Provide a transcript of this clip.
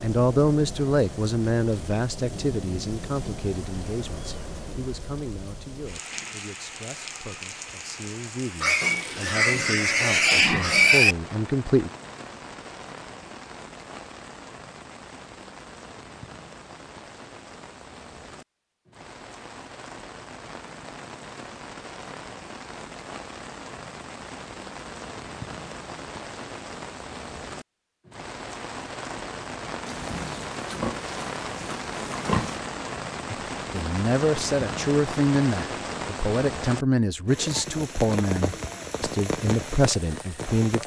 And although Mr. Lake was a man of vast activities and complicated engagements, he was coming now to Europe for the express purpose of seeing Vivi and having things out before fully and completely. Never said a truer thing than that. The poetic temperament is riches to a poor man, stood in the precedent of Queen Victoria.